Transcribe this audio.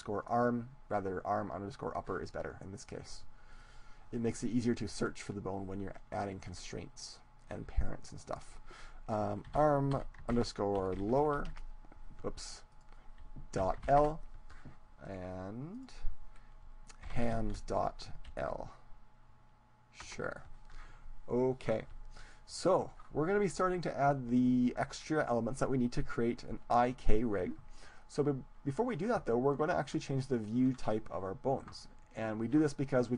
arm, rather arm_upper is better in this case. It makes it easier to search for the bone when you're adding constraints and parents and stuff. arm_lower, .l, and hand.l. Sure. Okay. So we're going to be starting to add the extra elements that we need to create an IK rig. So before we do that though, we're going to actually change the view type of our bones. And we do this because we